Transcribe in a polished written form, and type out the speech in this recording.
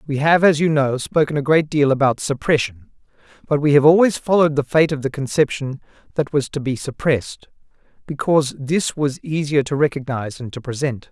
We have, as you know, spoken a great deal about suppression, but we have always followed the fate of the conception that was to be suppressed, because this was easier to recognize and to present.